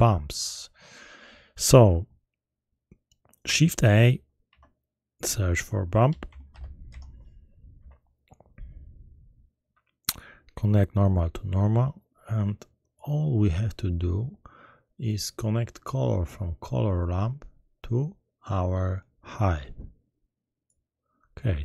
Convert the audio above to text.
bumps. So Shift A, search for bump, connect normal to normal, and all we have to do is connect color from color lamp to our height. Okay,